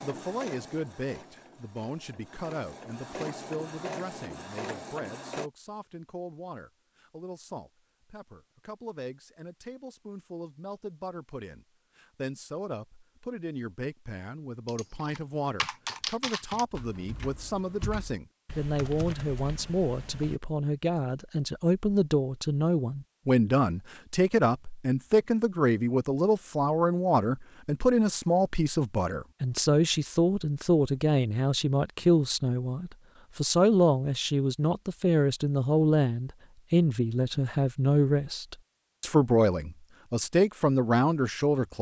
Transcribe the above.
The fillet is good baked. The bone should be cut out and the place filled with a dressing made of bread soaked soft in cold water, a little salt, pepper, a couple of eggs, and a tablespoonful of melted butter put in. Then sew it up, put it in your bake pan with about a pint of water. Cover the top of the meat with some of the dressing. Then they warned her once more to be upon her guard and to open the door to no one. When done, take it up and thicken the gravy with a little flour and water and put in a small piece of butter. And so she thought and thought again how she might kill Snow White. For so long as she was not the fairest in the whole land, envy let her have no rest. For broiling, a steak from the round or shoulder